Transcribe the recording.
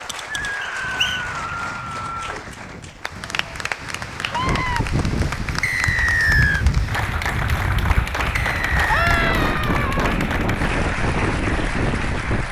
(no speech)